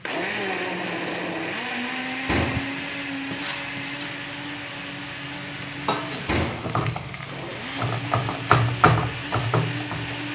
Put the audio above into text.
(no speech)